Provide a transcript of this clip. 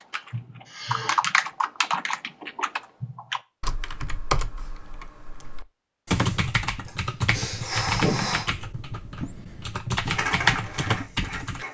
(no speech)